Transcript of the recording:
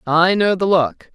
I know the look.